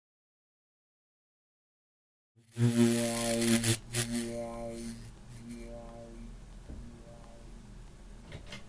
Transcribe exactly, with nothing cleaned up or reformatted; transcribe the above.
(no speech)